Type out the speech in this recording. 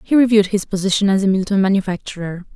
He reviewed his position as a Milton manufacturer.